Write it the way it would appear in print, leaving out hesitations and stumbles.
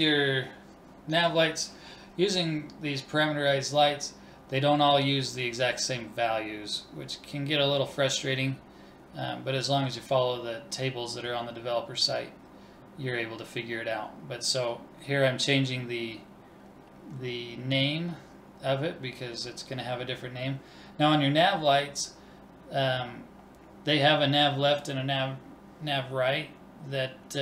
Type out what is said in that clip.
your nav lights, using these parameterized lights, they don't all use the exact same values, which can get a little frustrating, but as long as you follow the tables that are on the developer site, you're able to figure it out. But so here I'm changing the name of it because it's going to have a different name. Now on your nav lights, they have a nav left and a nav right that